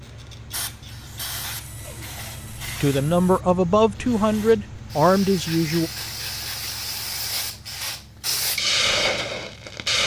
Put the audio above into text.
To the number of above 200, armed as usual.